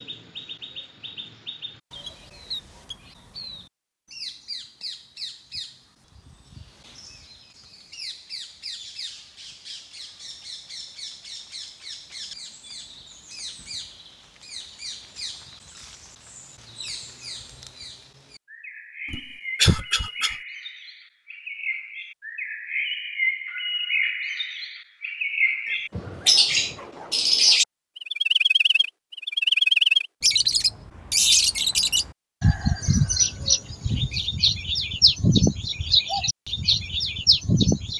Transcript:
(no speech)